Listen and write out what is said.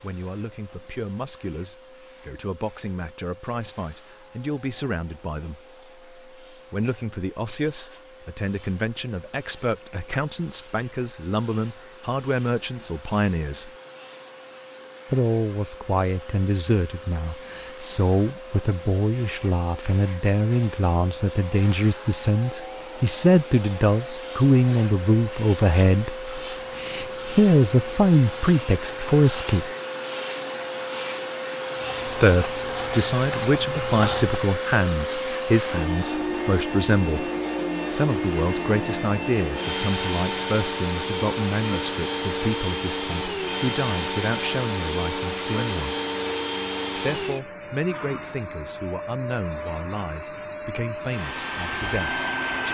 When you are looking for pure musculars, go to a boxing match or a prize fight and you'll be surrounded by them. When looking for the osseous, attend a convention of expert accountants, bankers, lumbermen, hardware merchants or pioneers. But all was quiet and deserted now, so, with a boyish laugh and a daring glance at the dangerous descent, he said to the doves cooing on the roof overhead, "Here's a fine pretext for escape." Third, decide which of the 5 typical hands, his hands, most resemble. Some of the world's greatest ideas have come to light first in the forgotten manuscripts of people of this type who died without showing their writings to anyone. Therefore, many great thinkers who were unknown while alive became famous after death.